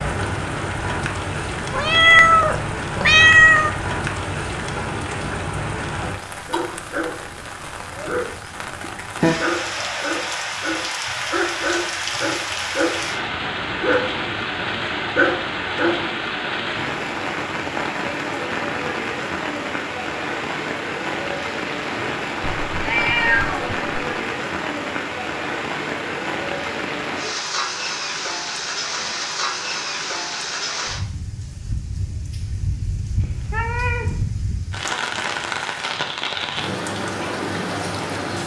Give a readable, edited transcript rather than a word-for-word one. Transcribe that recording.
(no speech)